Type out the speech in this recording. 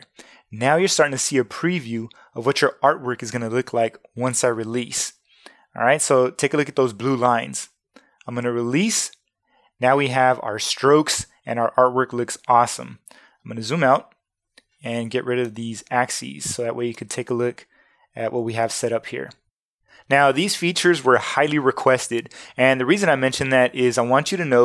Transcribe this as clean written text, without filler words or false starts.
Now you're starting to see a preview of what your artwork is going to look like once I release. All right, so take a look at those blue lines. I'm going to release. Now we have our strokes and our artwork looks awesome. I'm going to zoom out and get rid of these axes so that way you could take a look at what we have set up here. Now, these features were highly requested, and the reason I mention that is I want you to know